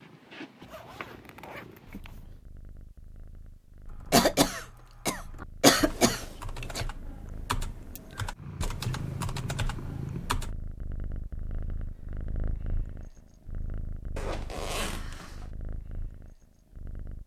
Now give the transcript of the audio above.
(no speech)